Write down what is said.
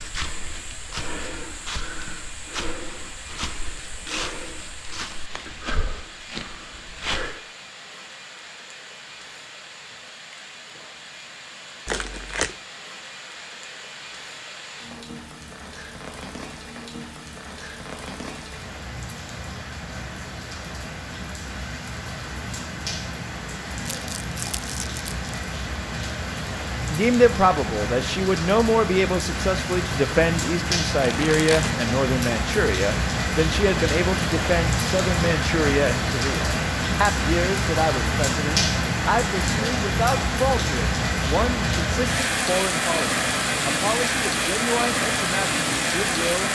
Deemed it probable that she would no more be able successfully to defend eastern Siberia and northern Manchuria than she had been able to defend southern Manchuria and Korea. Half years that I was president, I pursued without faltering one consistent foreign policy, a policy of genuine international goodwill